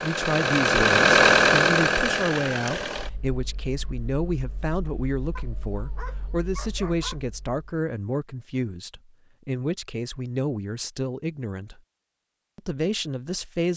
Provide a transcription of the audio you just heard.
We try these ways, and either push our way out, in which case we know we have found what we are looking for, or the situation gets darker and more confused, in which case we know we are still ignorant. Cultivation of this phase